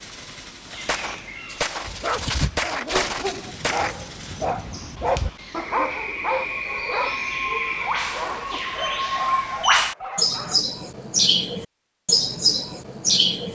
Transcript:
(no speech)